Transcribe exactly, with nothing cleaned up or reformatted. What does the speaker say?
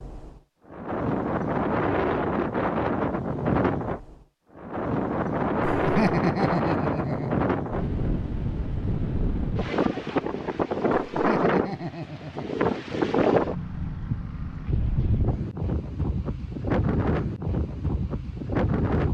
(no speech)